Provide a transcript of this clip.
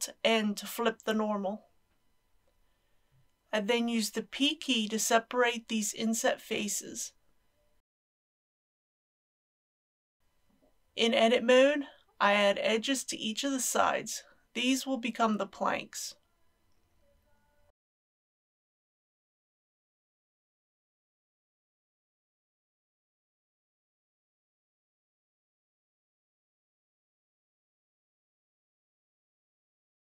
Shift and to flip the normal. I then use the P key to separate these inset faces. In edit mode, I add edges to each of the sides. These will become the planks.